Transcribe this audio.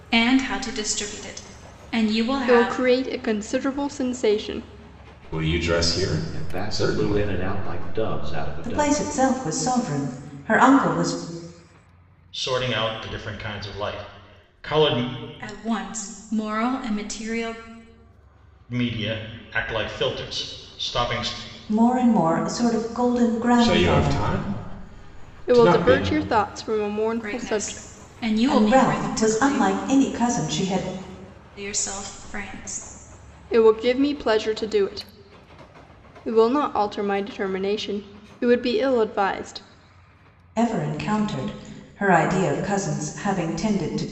and how to distribute it. And you will have... It will create a considerable sensation. Will you dress here? And bats flew in and out like doves out of a dove. The place itself was sovereign. Her uncle was... sorting out the different kinds of light. Colored... at once, moral and material... media act like filters, stopping... more and more a sort of golden grandfather. So you have time? It will divert your thoughts from a mournful subject. And you will be Ralph was unlike any cousin she had... yourself friends. It will give me pleasure to do it. It will not alter my determination. It would be ill-advised. Ever encountered, her idea of cousins having tended to